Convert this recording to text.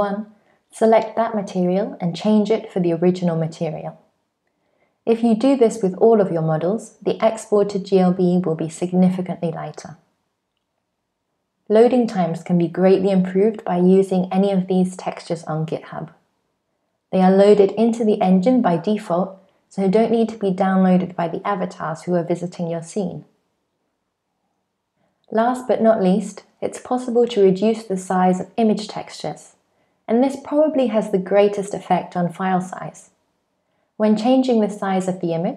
1, select that material and change it for the original material. If you do this with all of your models, the exported GLB will be significantly lighter. Loading times can be greatly improved by using any of these textures on GitHub. They are loaded into the engine by default, so don't need to be downloaded by the avatars who are visiting your scene. Last but not least, it's possible to reduce the size of image textures, and this probably has the greatest effect on file size. When changing the size of the image,